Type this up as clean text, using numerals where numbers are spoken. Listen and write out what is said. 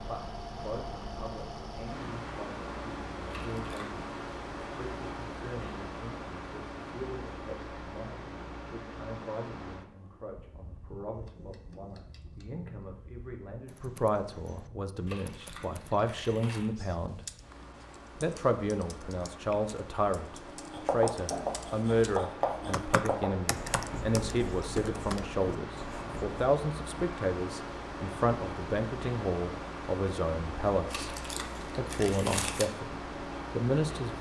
but both public and private will be strictly concerned with instances clearly attached to money which uninvitingly encroach on the prerogative of the monarch. The income of every landed proprietor was diminished by 5 shillings in the pound. That tribunal pronounced Charles a tyrant, a traitor, a murderer, and a public enemy, and his head was severed from his shoulders before thousands of spectators in front of the banqueting hall of his own palace had fallen on scaffold. The minister's